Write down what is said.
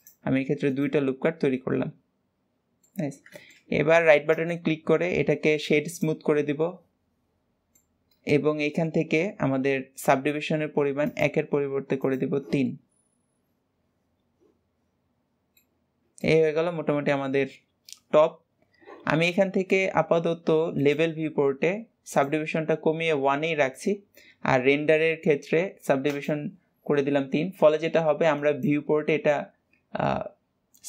আমি এই ক্ষেত্রে দুইটা লুপ কাট তৈরি করলাম। এবার রাইট বাটনে ক্লিক করে এটাকে শেড স্মুথ করে দিব এবং এখান থেকে আমাদের সাবডিভিশনের পরিমাণ 1-এর পরিবর্তে করে দিব 3। এই হয়ে গেল মোটামুটি আমাদের টপ। আমি এখান থেকে আপাতত লেভেল ভিউপোর্টে সাবডিভিশনটা কমিয়ে 1-এই রাখছি আর রেন্ডারের ক্ষেত্রে সাবডিভিশন করে দিলাম 3। ফলে যেটা হবে আমরা ভিউপোর্টে এটা